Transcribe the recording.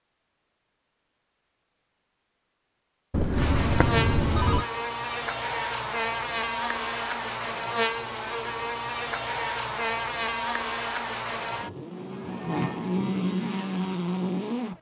(no speech)